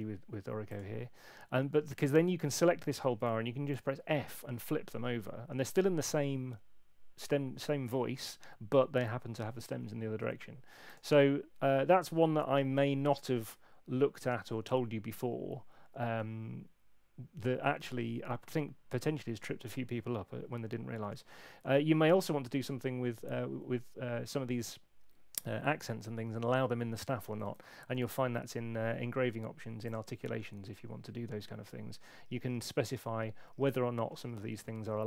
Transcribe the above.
with Orico here, but because then you can select this whole bar and you can just press F and flip them over, and they're still in the same voice, but they happen to have the stems in the other direction. So that's one that I may not have looked at or told you before, that actually I think potentially has tripped a few people up when they didn't realise. You may also want to do something with some of these accents and things and allow them in the staff or not, and you'll find that's in engraving options, in articulations. If you want to do those kind of things, you can specify whether or not some of these things are